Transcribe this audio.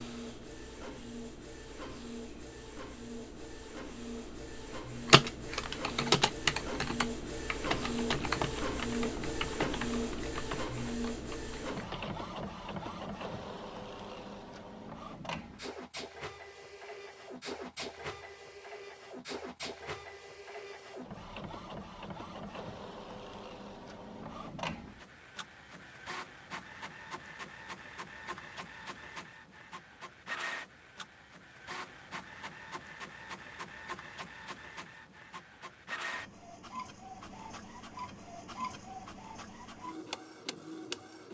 (no speech)